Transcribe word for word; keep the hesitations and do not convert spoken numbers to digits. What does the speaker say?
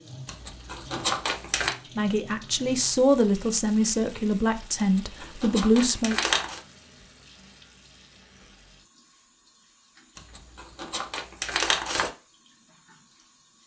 Maggie actually saw the little semicircular black tent with the blue smoke.